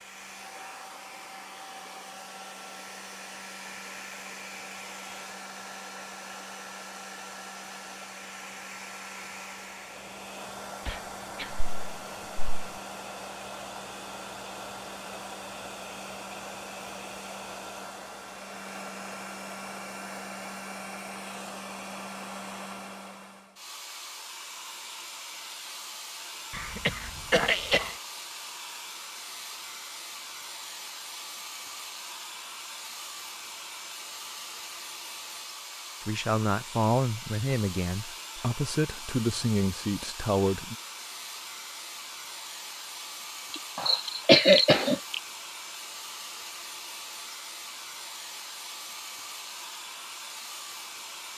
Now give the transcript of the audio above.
We shall not fall with him again. Opposite to the singing seats towered